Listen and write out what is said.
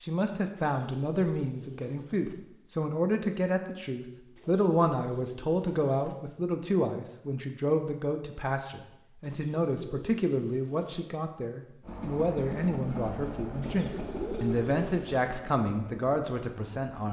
she must have found another means of getting food. So in order to get at the truth, little One Eye was told to go out with little Two Eyes when she drove the goat to pasture, and to notice particularly what she got there and whether anyone brought her food and drink. In the event of Jack's coming, the guards were to present arms